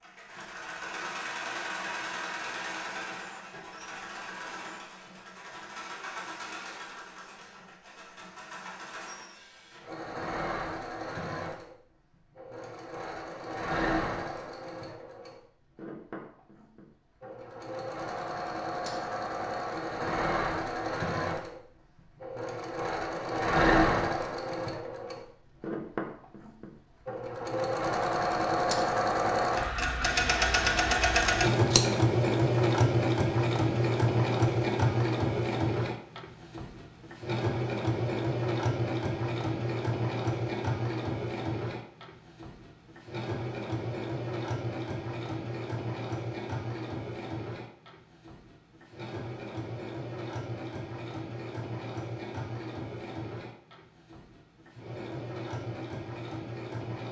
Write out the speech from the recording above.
(no speech)